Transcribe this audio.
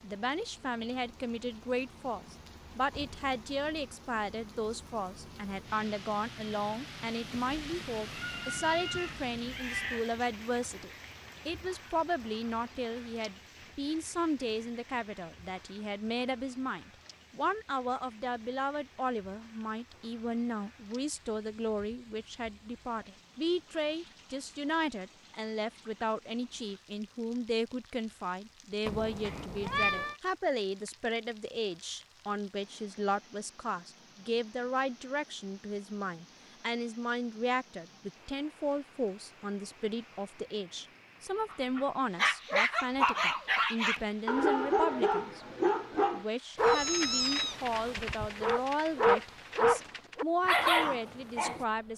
The banished family had committed great faults, but it had dearly expiated those faults and had undergone a long and, it might be hoped, a salutary training in the school of adversity. It was probably not till he had been some days in the capital that he had made up his mind. 1 hour of their beloved Oliver might even now restore the glory which had departed. Betrayed, disunited, and left without any chief in whom they could confide, they were yet to be dreaded. Happily, the spirit of the age, on which his lot was cast, gave the right direction to his mind, and his mind reacted with tenfold force on the spirit of the age. Some of them were honest, but fanatical, independents and republicans, which, having been called without the royal wit, is more accurately described as